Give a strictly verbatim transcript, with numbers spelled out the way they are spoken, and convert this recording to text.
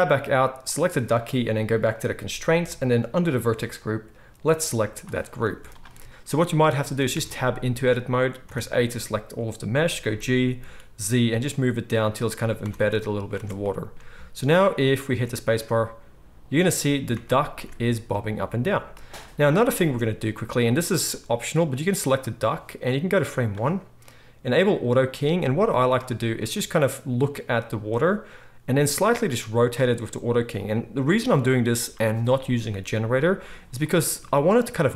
Back out, select the duck key and then go back to the constraints, and then under the vertex group, let's select that group. So what you might have to do is just tab into edit mode, press A to select all of the mesh, go G, Z, and just move it down till it's kind of embedded a little bit in the water. So now if we hit the spacebar, you're gonna see the duck is bobbing up and down. Now another thing we're gonna do quickly, and this is optional, but you can select a duck and you can go to frame one, enable auto keying, and what I like to do is just kind of look at the water and then slightly just rotate it with the auto keying. And the reason I'm doing this and not using a generator is because I want it to kind of